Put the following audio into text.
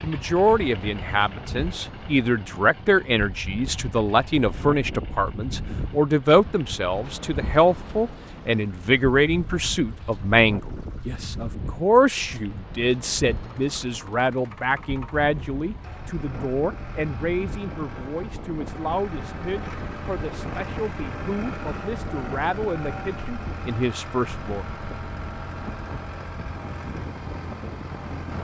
The majority of the inhabitants either direct their energies to the letting of furnished apartments or devote themselves to the healthful and invigorating pursuit of mango. Yes, of course you did, said Mrs. Rattle, backing gradually to the door and raising her voice to its loudest pitch for the special behoof of Mr. Rattle in the kitchen in his first morning.